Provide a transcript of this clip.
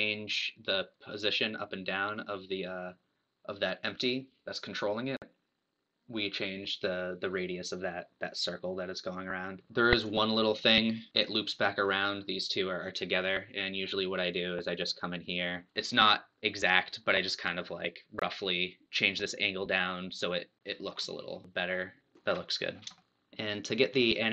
change the position up and down of the of that empty that's controlling it, we change the radius of that circle that it's going around. There is one little thing, it loops back around, these two are together, and usually what I do is I just come in here. It's not exact, but I just kind of like roughly change this angle down so it looks a little better. That looks good. And to get the